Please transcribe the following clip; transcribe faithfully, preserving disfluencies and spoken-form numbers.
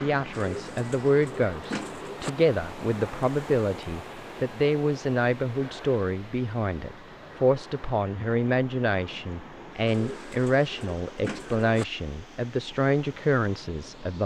the utterance of the word ghost, together with the probability that there was a neighbourhood story behind it, forced upon her imagination an irrational explanation of the strange occurrences of the